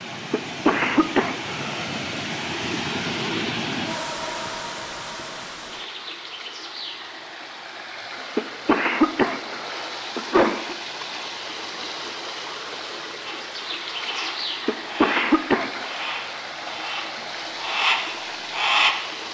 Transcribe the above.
(no speech)